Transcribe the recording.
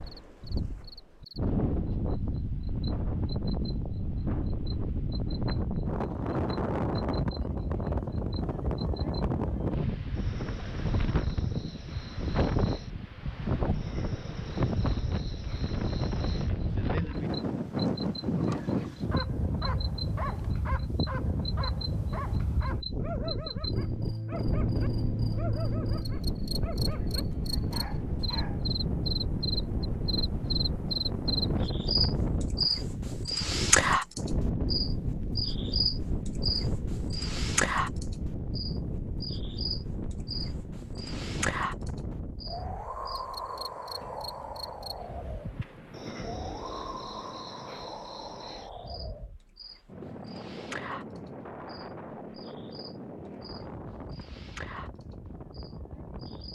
(no speech)